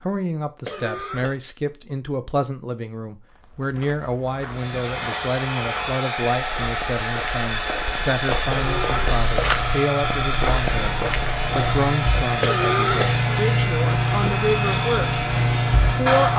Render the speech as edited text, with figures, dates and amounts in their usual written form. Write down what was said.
Hurrying up the steps, Mary skipped into a pleasant living room, where near a wide window that was letting in a flood of light from the setting sun, sat her fine-looking father, pale after his long illness, but growing stronger every day. "Bridge yard on the river works. 4